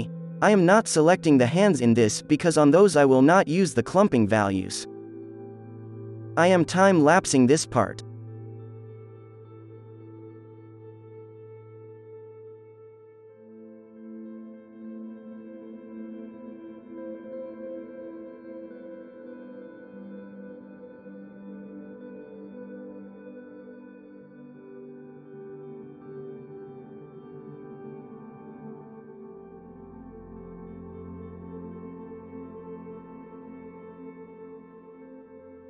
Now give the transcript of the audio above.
I am not selecting the hands in this because on those I will not use the clumping values. I am time-lapsing this part.